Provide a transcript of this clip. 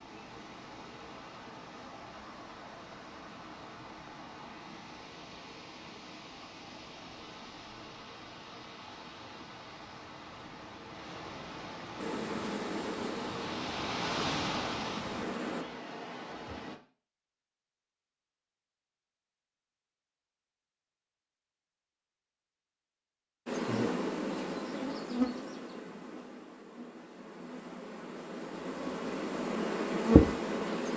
(no speech)